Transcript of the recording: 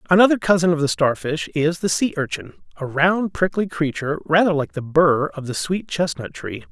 Another cousin of the starfish is the sea urchin, a round, prickly creature rather like the burr of the sweet chestnut tree.